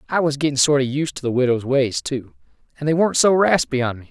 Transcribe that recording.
I was getting sort of used to the widow's ways, too, and they weren't so raspy on me.